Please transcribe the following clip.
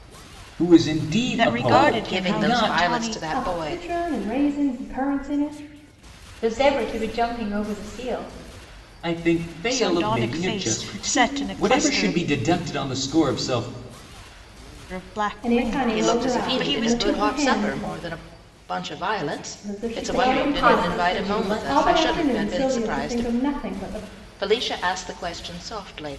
who is indeed that regarded giving those violets to that boy. Citron and raisins and currants in it. The zebra to be jumping over the seal. I think fail of making a just whatever should be deducted on the score of self. He looked as if he'd eaten a too hot supper more than a bunch of violets. It's a wonder we didn't invite him home with us. I shouldn't have been surprised. Felicia asked the question softly.